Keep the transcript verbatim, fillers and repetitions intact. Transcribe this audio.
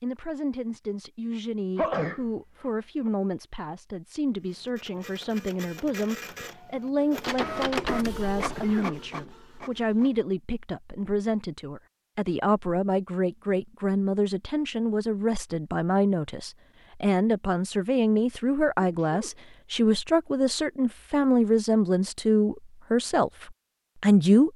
In the present instance, Eugenie, who for a few moments past had seemed to be searching for something in her bosom, at length let fall upon the grass a miniature, which I immediately picked up and presented to her. At the opera, my great-great-grandmother's attention was arrested by my notice, and, upon surveying me through her eyeglass, she was struck with a certain family resemblance to herself. "And you?"